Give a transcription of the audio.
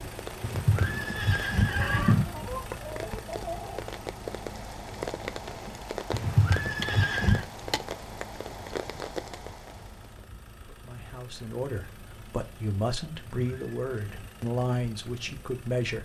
In order, but you mustn't breathe a word in lines which you could measure.